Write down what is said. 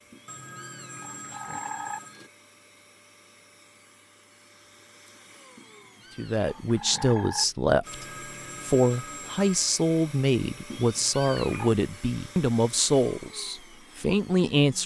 To that which still is left. For high-souled maid, what sorrow would it be? Kingdom of souls, faintly answered.